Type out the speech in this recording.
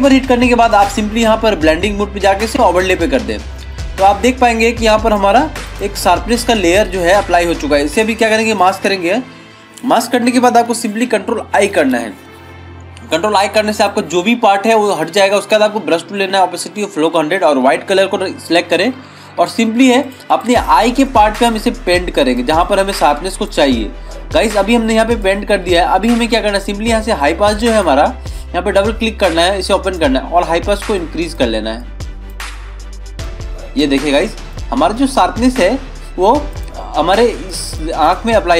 पर हिट करने के बाद आप सिंपली यहाँ पर ब्लेंडिंग मोड पे जाके इसे ओवरले पे कर दें तो आप देख पाएंगे कि यहाँ पर हमारा एक शार्पनेस का लेयर जो है अप्लाई हो चुका है। इसे अभी क्या करेंगे, मास्क करेंगे। मास्क करने के बाद आपको सिंपली कंट्रोल आई करना है। कंट्रोल आई करने से आपका जो भी पार्ट है वो हट जाएगा। उसके बाद आपको ब्रश टूल लेना है, ऑपेसिटी ऑफ फ्लो को 100 और व्हाइट कलर को सिलेक्ट करें और सिंपली है अपने आई के पार्ट पे हम इसे पेंट करेंगे जहाँ पर हमें शार्पनेस को चाहिए। गाइस अभी हमने यहाँ पे पेंट कर दिया है। अभी हमें क्या करना है, सिंपली यहाँ से हाई पास जो है हमारा यहाँ पे डबल क्लिक करना है, इसे ओपन करना है और हाई पास को इंक्रीज कर लेना है। ये देखिए गाइस हमारा जो शार्पनेस है वो हमारे इस आँख में अप्लाई